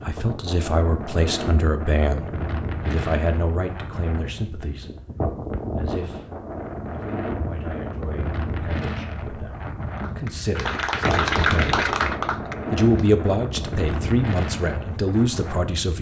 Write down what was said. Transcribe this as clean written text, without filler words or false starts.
I felt as if I were placed under a ban, as if I had no right to claim their sympathies, as if even might I enjoy companionship with them. Consider, said his companion, that you will be obliged to pay 3 months' rent and to lose the produce of